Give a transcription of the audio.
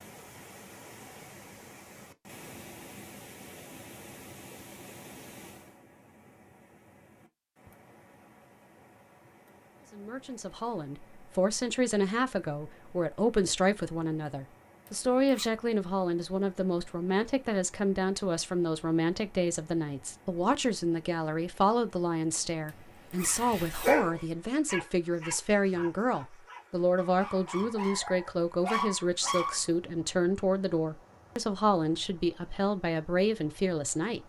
The merchants of Holland, 4 centuries and a half ago, were at open strife with one another. The story of Jacqueline of Holland is one of the most romantic that has come down to us from those romantic days of the knights. The watchers in the gallery followed the lion's stare, and saw with horror the advancing figure of this fair young girl. The Lord of Arkell drew the loose grey cloak over his rich silk suit and turned toward the door. The of Holland should be upheld by a brave and fearless knight.